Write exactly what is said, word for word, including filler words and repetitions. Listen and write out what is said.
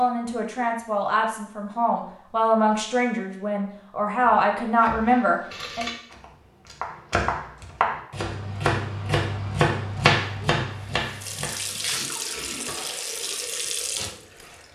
fallen into a trance while absent from home, while among strangers, when or how I could not remember. And